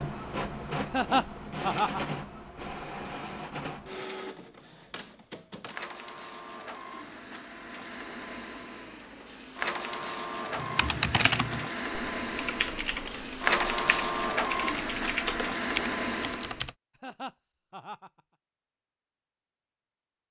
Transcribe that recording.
(no speech)